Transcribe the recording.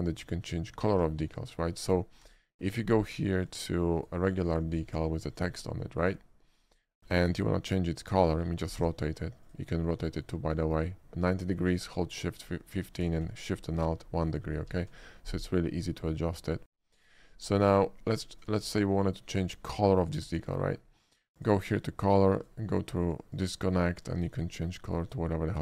that you can change color of decals, right? So if you go here to a regular decal with a text on it, right, and you want to change its color, let me just rotate it. You can rotate it to, by the way, 90 degrees, hold shift 15 and shift and alt 1 degree, okay? So it's really easy to adjust it. So now let's say we wanted to change color of this decal, right? Go here to color and go to disconnect, and you can change color to whatever the hell